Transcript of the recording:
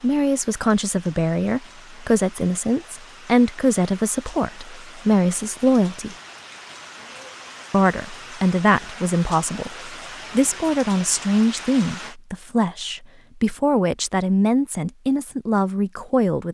Marius was conscious of a barrier, Cosette's innocence, and Cosette of a support, Marius's loyalty. Barter, and that was impossible. This bordered on a strange thing, the flesh, before which that immense and innocent love recoiled with